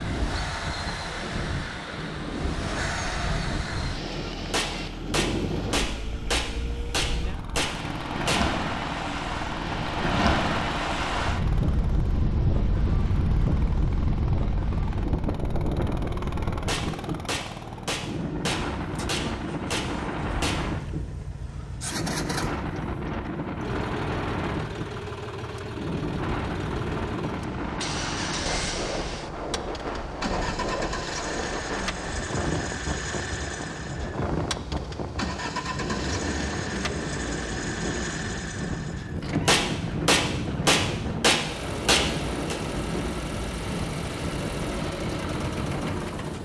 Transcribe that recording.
(no speech)